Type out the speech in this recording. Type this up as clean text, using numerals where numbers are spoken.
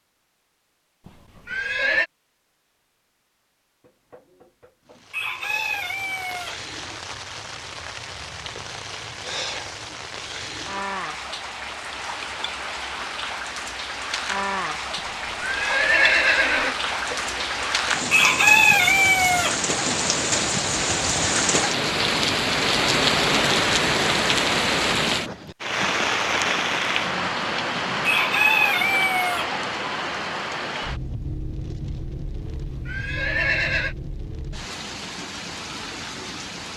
(no speech)